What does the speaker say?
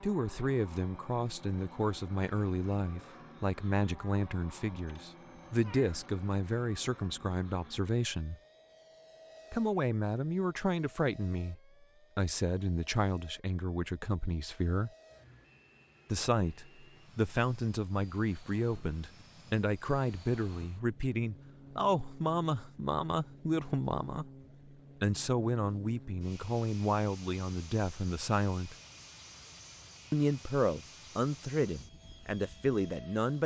2 or 3 of them crossed in the course of my early life, like magic lantern figures, the disk of my very circumscribed observation. "Come away, madam, you are trying to frighten me," I said in the childish anger which accompanies fear. The sight, the fountains of my grief reopened, and I cried bitterly, repeating, "Oh, mamma, mamma, little mamma," and so went on weeping and calling wildly on the deaf and the silent. Union pearl, unthridden, and a filly that none but